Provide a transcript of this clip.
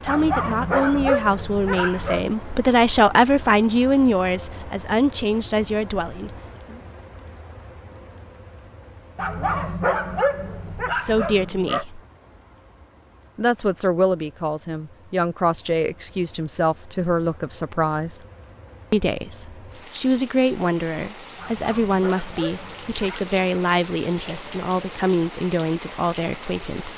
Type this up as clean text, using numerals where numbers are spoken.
Tell me that not only your house will remain the same, but that I shall ever find you and yours as unchanged as your dwelling. So dear to me. That's what Sir Willoughby calls him. Young Crossjay excused himself to her look of surprise. 3 days. She was a great wanderer, as everyone must be who takes a very lively interest in all the comings and goings of all their acquaintance.